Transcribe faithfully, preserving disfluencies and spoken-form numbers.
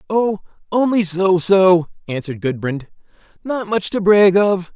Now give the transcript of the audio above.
"Oh, only so-so," answered Gudbrand. "Not much to brag of.